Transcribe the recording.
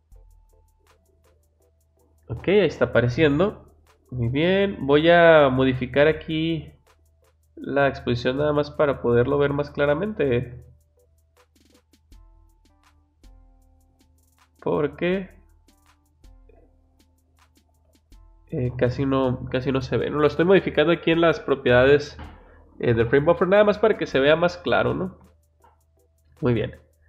Ok, ahí está apareciendo. Muy bien, voy a modificar aquí la exposición nada más para poderlo ver más claramente. Porque casi no se ve. No, lo estoy modificando aquí en las propiedades del frame buffer nada más para que se vea más claro, ¿no? Muy bien.